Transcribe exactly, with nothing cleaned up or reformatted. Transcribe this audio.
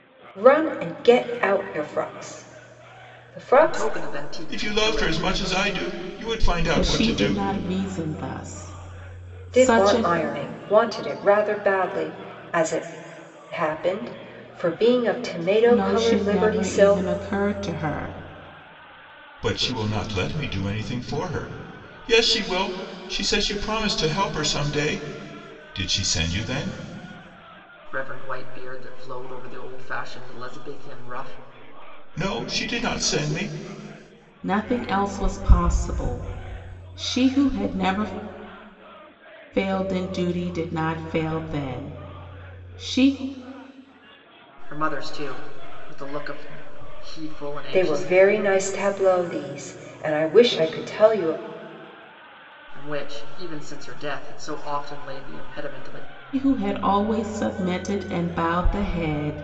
Run and get out your frocks. The frocks token of antiquity. If you loved her as much as I do, you would find out but what to do. She did not reason thus. Did Such want ironing, wanted it rather badly, as it happened, for being of tomato-colored Liberty silk. No, even occurred to her. But she will not let me do anything for her. Yes, she will. She says you promised to help her some day. Did she send you then? Reverend Whitebeard that flowed over the old-fashioned Elizabethan ruff. No, she did not send me. Nothing else was possible. She who had never failed in duty did not fail then. She... Her mother's too, with a look of heedful and anxious. They were very nice tableaux, these, and I wish I could tell you. And which, even since her death, had so often laid the impediment of it. He who had always submitted and bowed the head,